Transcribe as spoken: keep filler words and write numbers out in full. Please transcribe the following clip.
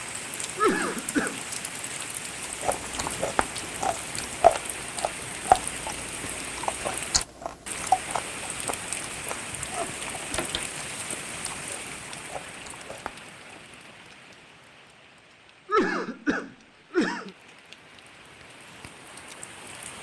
(no speech)